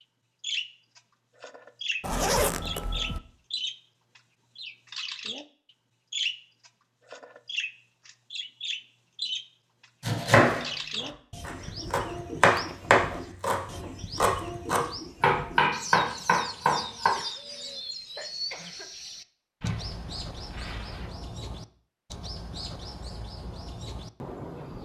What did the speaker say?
Yep.